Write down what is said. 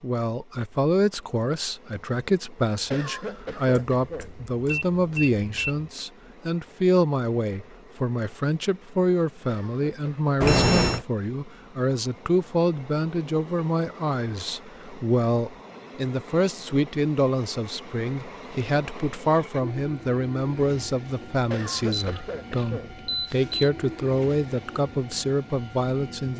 Well, I follow its course, I track its passage, I adopt the wisdom of the ancients, and feel my way, for my friendship for your family and my respect for you are as a twofold bandage over my eyes. Well, in the first sweet indolence of spring, he had put far from him the remembrance of the famine season. Don't take care to throw away that cup of syrup of violets in